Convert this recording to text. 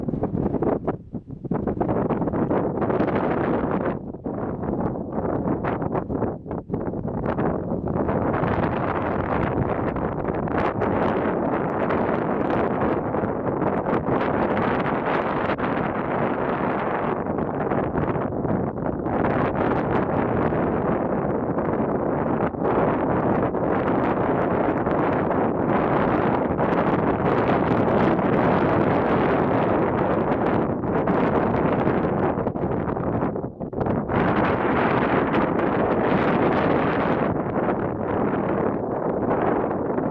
(no speech)